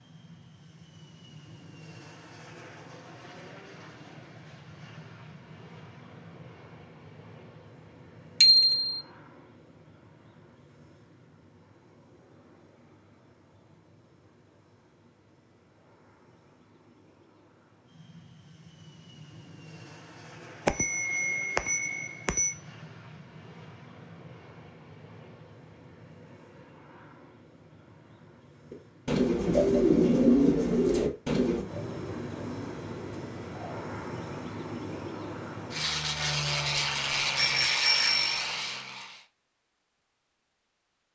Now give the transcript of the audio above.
(no speech)